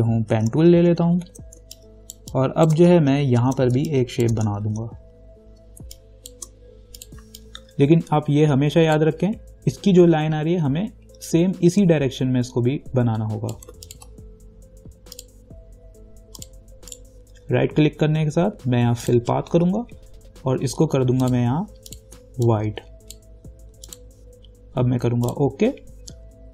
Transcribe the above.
हूँ pen tool ले लेता हूँ और अब जो है मैं यहाँ पर भी एक शेप बना दूंगा। लेकिन आप ये हमेशा याद रखें, इसकी जो लाइन आ रही है हमें सेम इसी डायरेक्शन में इसको भी बनाना होगा। राइट क्लिक करने के साथ मैं यहाँ फिल पाथ करूंगा और इसको कर दूंगा मैं यहाँ वाइट। अब मैं करूंगा ओके